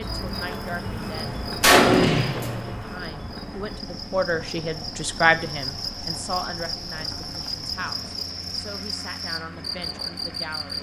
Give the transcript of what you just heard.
Till night darkened then. He went to the quarter she had described to him, and saw and recognized the Christian's house. So he sat down on the bench under the gallery,